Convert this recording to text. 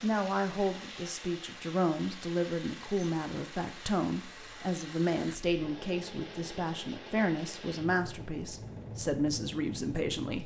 Now I hold that this speech of Jerome's, delivered in a cool matter-of-fact tone, as of a man stating a case with dispassionate fairness, was a masterpiece," said Mrs. Reeves impatiently.